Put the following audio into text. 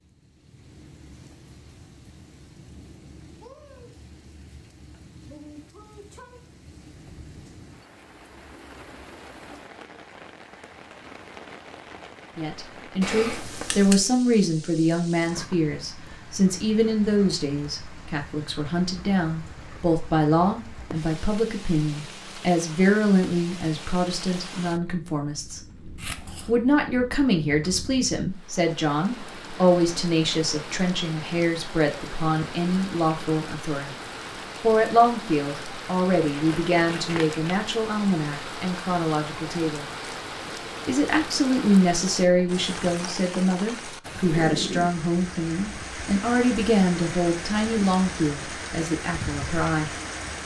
퉁퉁청. Yet, in truth, there was some reason for the young man's fears, since even in those days, Catholics were hunted down, both by law and by public opinion, as virulently as Protestant nonconformists. "Would not your coming here displease him?" said John, always tenacious of trenching a hair's breadth upon any lawful authority. For at Longfield already we began to make a natural almanac and chronological table. "Is it absolutely necessary we should go?" said the mother, who had a strong home opinion, and already began to hold tiny Longfield as the apple of her eye.